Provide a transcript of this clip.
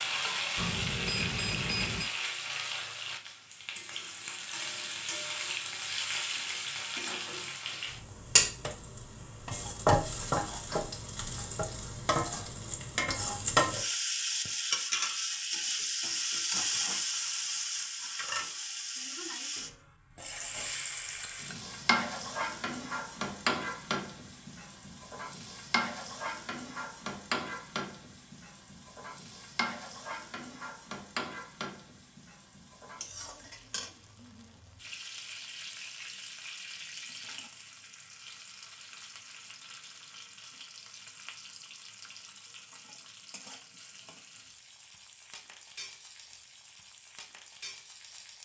(no speech)